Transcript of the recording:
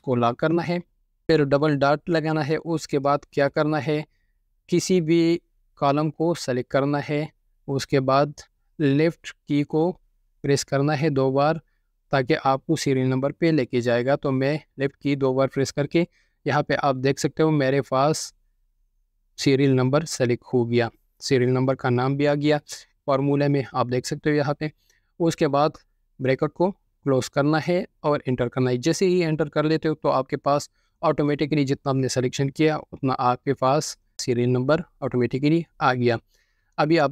को लॉक करना है, फिर डबल डॉट लगाना है। उसके बाद क्या करना है, किसी भी कॉलम को सेलेक्ट करना है। उसके बाद लेफ़्ट की को प्रेस करना है 2 बार ताकि आपको सीरियल नंबर पे लेके जाएगा। तो मैं लेफ़्ट की 2 बार प्रेस करके यहाँ पे आप देख सकते हो मेरे पास सीरियल नंबर सेलेक्ट हो गया, सीरियल नंबर का नाम भी आ गया फार्मूले में, आप देख सकते हो यहाँ पे। उसके बाद ब्रैकेट को क्लोज करना है और एंटर करना है। जैसे ही एंटर कर लेते हो तो आपके पास ऑटोमेटिकली जितना आपने सिलेक्शन किया उतना आपके पास सीरियल नंबर ऑटोमेटिकली आ गया। अभी आप